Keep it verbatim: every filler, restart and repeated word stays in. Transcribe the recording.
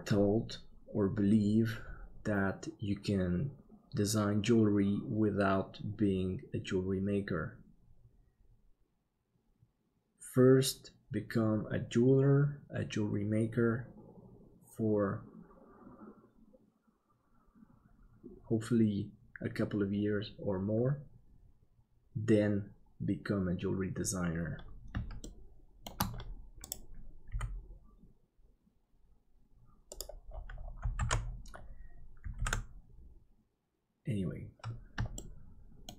told or believe that you can design jewelry without being a jewelry maker. First, become a jeweler, a jewelry maker, for hopefully a couple of years or more. Then become a jewelry designer. Anyway,